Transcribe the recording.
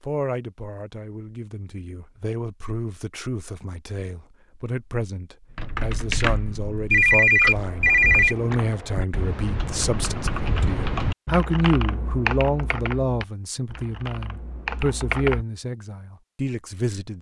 Before I depart, I will give them to you. They will prove the truth of my tale. But at present, as the sun is already far declined, I shall only have time to repeat the substance of them to you. How can you, who long for the love and sympathy of man, persevere in this exile? Felix visited